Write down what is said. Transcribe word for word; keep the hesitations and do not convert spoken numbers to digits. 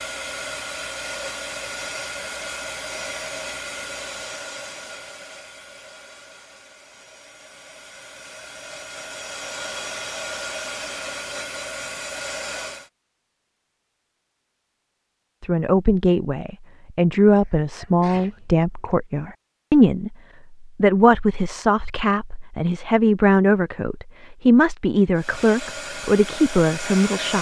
Through an open gateway and drew up in a small, damp courtyard. Opinion that what with his soft cap and his heavy brown overcoat, he must be either a clerk or the keeper of some little shop.